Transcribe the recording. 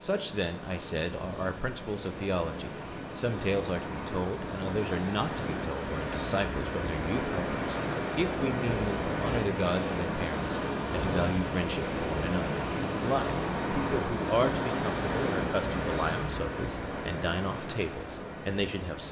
Such then, I said, are our principles of theology. Some tales are to be told, and others are not to be told by disciples from their youth onwards, if we mean to honor the gods of their parents, and to value friendship with one another. This is a lie. People who are to be comfortable are accustomed to lie on sofas and dine off tables, and they should have